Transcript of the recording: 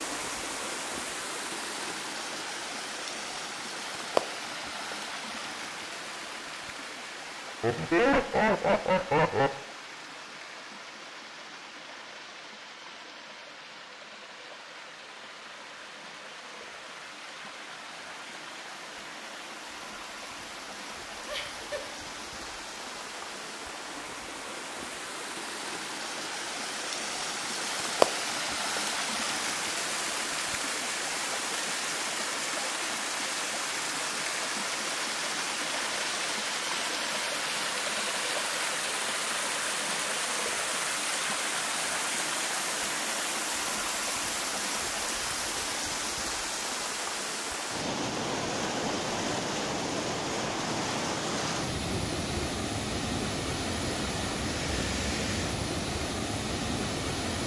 (no speech)